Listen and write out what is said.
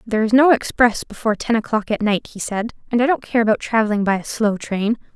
"There is no express before 10 o'clock at night," he said, "and I don't care about traveling by a slow train.